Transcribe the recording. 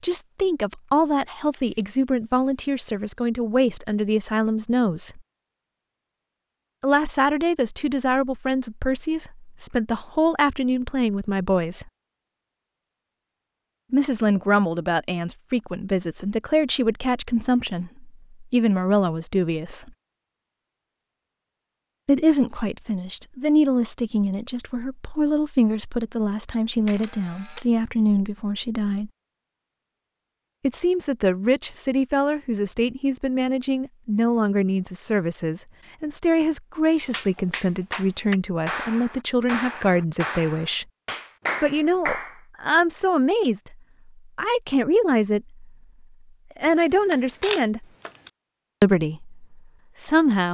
Just think of all that healthy, exuberant volunteer service going to waste under the asylum's nose. Last Saturday, those 2 desirable friends of Percy's spent the whole afternoon playing with my boys. Mrs. Lynde grumbled about Anne's frequent visits and declared she would catch consumption. Even Marilla was dubious. It isn't quite finished. The needle is sticking in it just where her poor little fingers put it the last time she laid it down, the afternoon before she died. It seems that the rich city feller whose estate he's been managing no longer needs his services, and Sterry has graciously consented to return to us and let the children have gardens if they wish. But you know, I'm so amazed. I can't realize it. And I don't understand. Liberty. Somehow,